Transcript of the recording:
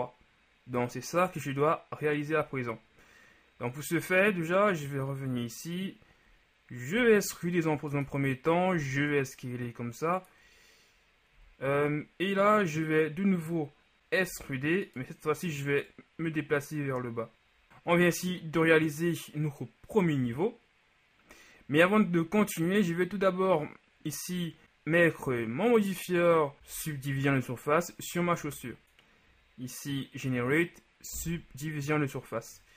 Donc c'est ça que je dois réaliser à présent. Donc pour ce faire, déjà, je vais revenir ici. Je vais extruder dans un premier temps. Je vais scaler comme ça. Et là, je vais de nouveau extruder. Mais cette fois-ci, je vais me déplacer vers le bas. On vient ici de réaliser notre premier niveau. Mais avant de continuer, je vais tout d'abord ici mettre mon modifieur subdivision de surface sur ma chaussure. Ici, Generate, subdivision de surface.